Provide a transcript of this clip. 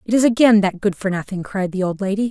"It is again that good-for-nothing," cried the old lady.